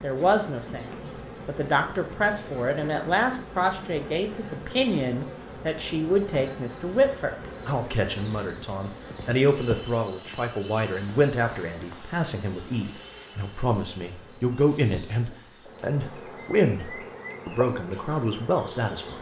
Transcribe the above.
There was no sound, but the doctor pressed for it, and at last Crossjay gave his opinion that she would take Mr. Whitford. "I'll catch him," muttered Tom, and he opened the throttle a trifle wider and went after Andy, passing him with ease. "Now promise me you'll go in it and win." For Broken, the crowd was well satisfied.